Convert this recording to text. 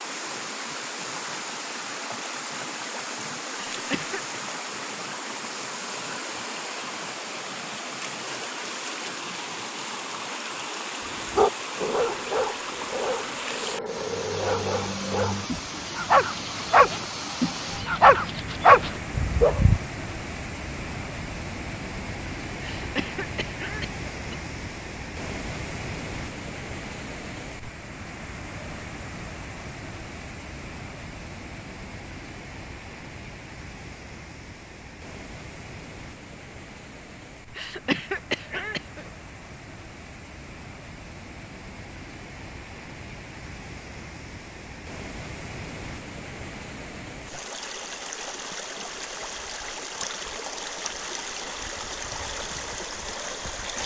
(no speech)